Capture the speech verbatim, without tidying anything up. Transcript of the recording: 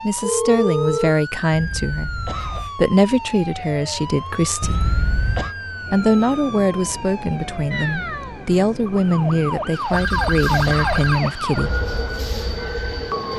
Missus Sterling was very kind to her, but never treated her as she did Christie. And though not a word was spoken between them, the elder women knew that they quite agreed in their opinion of Kitty.